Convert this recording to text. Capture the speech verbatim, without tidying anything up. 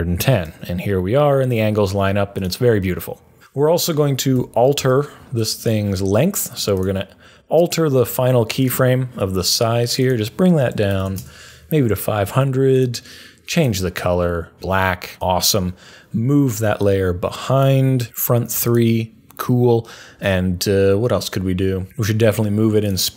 hundred ten. And here we are, and the angles line up, and it's very beautiful. We're also going to alter this thing's length. So we're going to alter the final keyframe of the size here. Just bring that down, maybe to five hundred. Change the color, black, awesome. Move that layer behind front three, cool. And uh, what else could we do? We should definitely move it in space.